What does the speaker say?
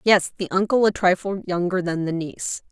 Yes, the uncle a trifle younger than the niece.